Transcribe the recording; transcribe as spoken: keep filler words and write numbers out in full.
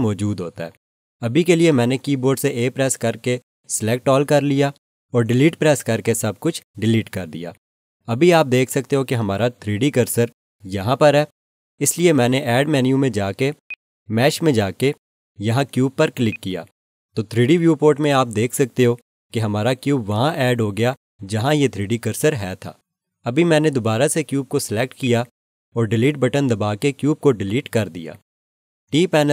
मौजूद होता है। अभी के लिए मैंने कीबोर्ड से ए प्रेस करके सिलेक्ट ऑल कर लिया और डिलीट प्रेस करके सब कुछ डिलीट कर दिया। अभी आप देख सकते हो कि हमारा थ्री डी कर्सर यहाँ पर है, इसलिए मैंने ऐड मेन्यू में जाके मैश में जाके यहाँ क्यूब पर क्लिक किया तो थ्री डी व्यू पोर्ट में आप देख सकते हो कि हमारा क्यूब वहाँ ऐड हो गया जहाँ ये थ्री डी कर्सर है था। अभी मैंने दोबारा से क्यूब को सिलेक्ट किया और डिलीट बटन दबा के क्यूब को डिलीट कर दिया। T panel